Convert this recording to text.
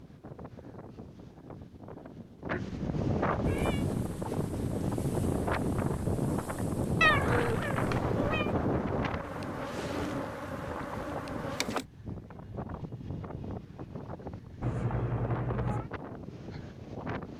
(no speech)